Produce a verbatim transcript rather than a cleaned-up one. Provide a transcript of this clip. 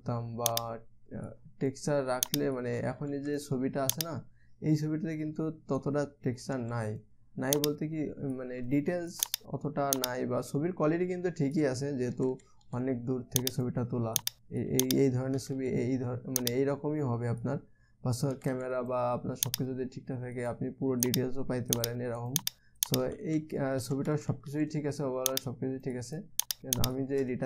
করতাম বা টেক্সচার রাখলে মানে এখন এই যে ছবিটা আছে না এই ছবিটাতে কিন্তু ততটা টেক্সচার নাই নাই বলতে কি মানে ডিটেলস অতটা নাই বা ছবির কোয়ালিটি কিন্তু ঠিকই আছে যেহেতু অনেক দূর থেকে ছবিটা তোলা এই এই ধরনের ছবি এই মানে এই রকমই হবে আপনার বা ক্যামেরা বা আপনার সবকিছু যদি ঠিকঠাক থাকে আপনি পুরো ডিটেলসও পাইতে পারেন এরকম সো এই ছবিটার সবকিছুই ঠিক আছে ওভারঅল সবকিছুই ঠিক আছে কিন্তু আমি যে